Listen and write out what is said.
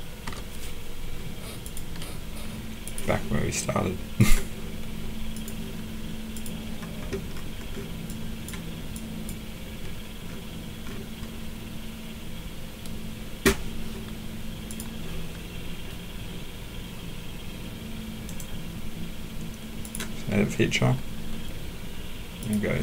Back where we started. Edit feature. There we go.